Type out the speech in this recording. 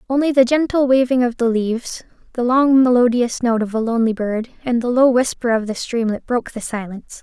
Only the gentle waving of the leaves, the long melodious note of a lonely bird, and the low whisper of the streamlet broke the silence.